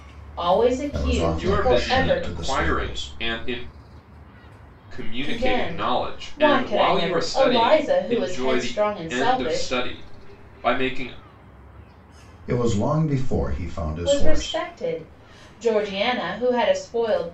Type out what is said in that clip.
Always accused, you are busy acquiring and communicating knowledge, and while you are studying, enjoy the end of study by making... It was long before he found his horse. Was respected. Georgiana, who had a spoiled